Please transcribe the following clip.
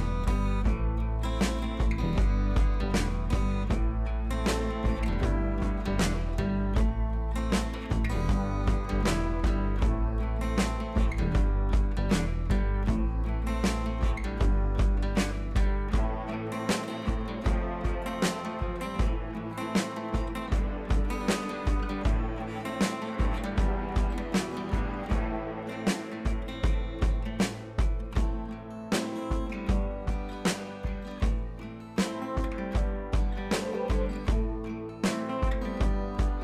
(no speech)